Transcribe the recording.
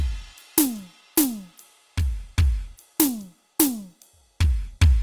(no speech)